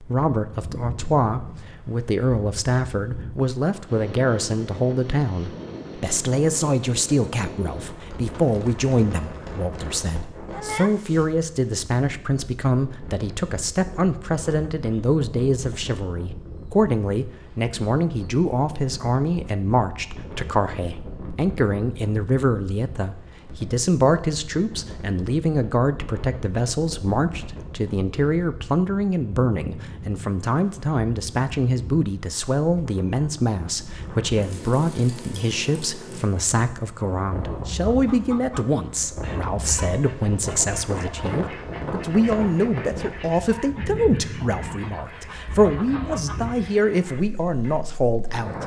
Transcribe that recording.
Robert of Artois, with the Earl of Stafford, was left with a garrison to hold the town. "Best lay aside your steel cap, Ralph, before we join them," Walter said. So furious did the Spanish prince become that he took a step unprecedented in those days of chivalry. Accordingly, next morning he drew off his army and marched to Carhaix. Anchoring in the river Lieta, he disembarked his troops and, leaving a guard to protect the vessels, marched to the interior, plundering and burning, and from time to time dispatching his booty to swell the immense mass which he had brought in his ships from the sack of Guerande. "Shall we begin at once?" Ralph said when success was achieved. "But we are no better off if they don't," Ralph remarked, "for we must die here if we are not hauled out."